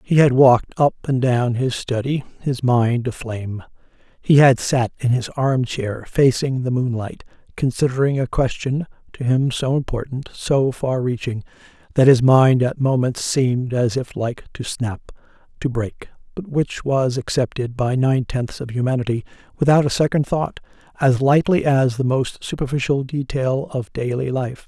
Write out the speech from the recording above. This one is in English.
He had walked up and down his study, his mind aflame. He had sat in his armchair, facing the moonlight, considering a question to him so important, so far-reaching, that his mind at moments seemed as if like to snap, to break, but which was accepted by 9/10 of humanity without a second thought, as lightly as the most superficial detail of daily life.